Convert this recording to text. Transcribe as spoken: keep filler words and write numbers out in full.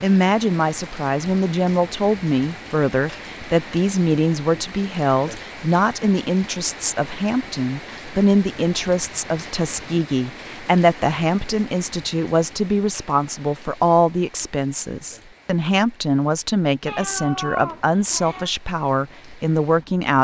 Imagine my surprise when the general told me, further, that these meetings were to be held not in the interests of Hampton, but in the interests of Tuskegee, and that the Hampton Institute was to be responsible for all the expenses. And Hampton was to make it a center of unselfish power in the working out